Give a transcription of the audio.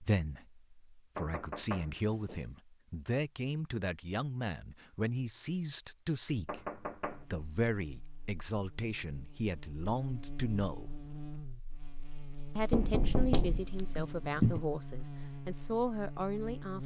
Then, for I could see and hear with him, there came to that young man, when he ceased to seek, the very exaltation he had longed to know. He had intentionally busied himself about the horses, and saw her only after